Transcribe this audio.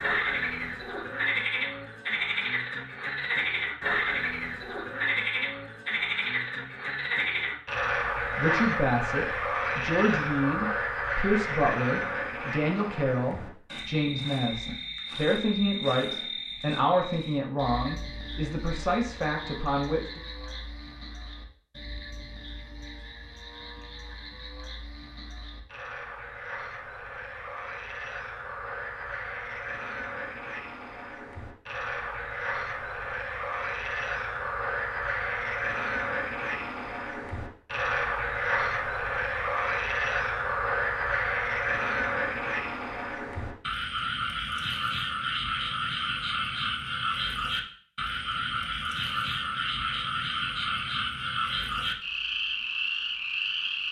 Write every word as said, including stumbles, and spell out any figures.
Richard Bassett, George Reed, Pierce Butler, Daniel Carroll, James Madison. Their thinking it right and our thinking it wrong is the precise fact upon which